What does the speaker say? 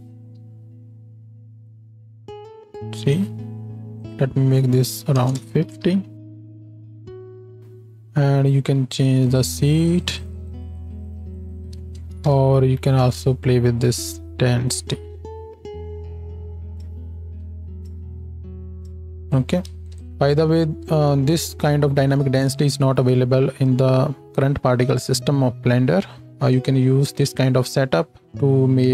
See, let me make this around 50, and you can change the seat, or you can also play with this density. Okay, by the way, this kind of dynamic density is not available in the current particle system of Blender. You can use this kind of setup to make